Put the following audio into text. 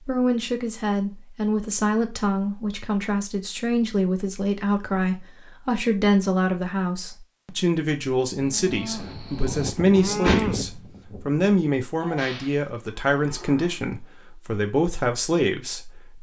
Berwin shook his head, and with a silent tongue, which contrasted strangely with his late outcry, ushered Denzil out of the house. "Rich individuals in cities, who possessed many slaves. From them you may form an idea of the tyrant's condition, for they both have slaves.